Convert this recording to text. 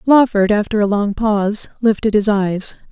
Lawford, after a long pause, lifted his eyes.